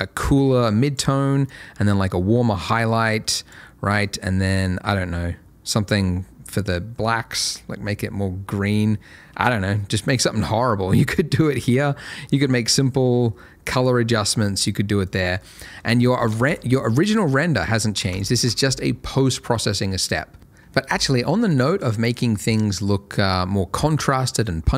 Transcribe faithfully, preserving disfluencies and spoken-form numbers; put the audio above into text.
a cooler mid-tone and then like a warmer highlight, right? And then, I don't know, something for the blacks, like make it more green. I don't know, just make something horrible. You could do it here. You could make simple color adjustments. You could do it there. And your, your original render hasn't changed. This is just a post-processing step. But actually, on the note of making things look uh, more contrasted and punchy,